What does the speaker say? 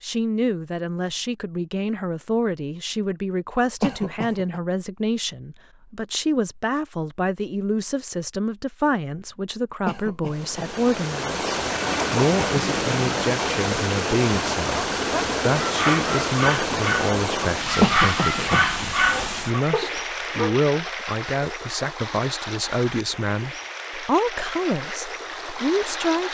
She knew that unless she could regain her authority she would be requested to hand in her resignation, but she was baffled by the elusive system of defiance which the Cropper boys had organized. Nor is it any objection in her being so, that she is not in all respects a perfect captain. You will, I doubt, be sacrificed to this odious man. All colours. We strive